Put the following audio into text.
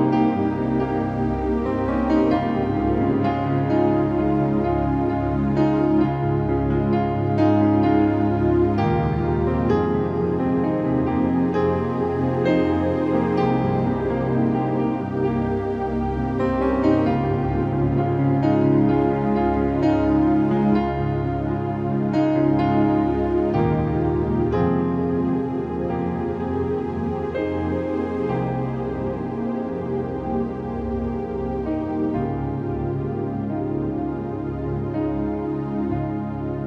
(no speech)